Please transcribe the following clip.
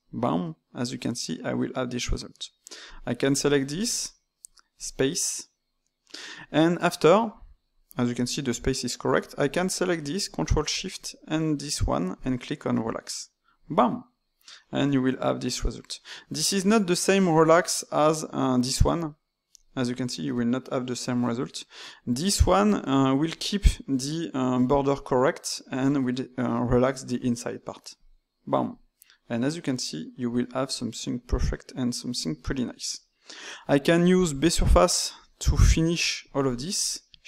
Boom, as you can see, I will have this result. I can select this, space, and after, as you can see, the space is correct. I can select this, Ctrl-Shift, and this one, and click on relax. Boom! And you will have this result. This is not the same relax as this one. As you can see, you will not have the same result. This one will keep the border correct and will relax the inside part. Boom! And as you can see, you will have something perfect and something pretty nice. I can use Besurface to finish all of this.